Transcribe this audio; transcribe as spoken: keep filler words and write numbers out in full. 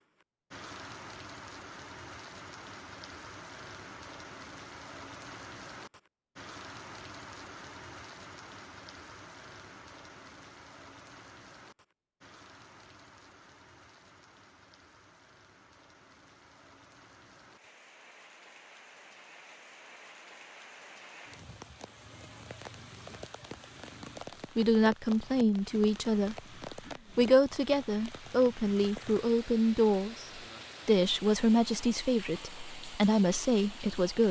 We do not complain to each other. We go together openly through open doors. Dish was Her Majesty's favorite, and I must say it was good.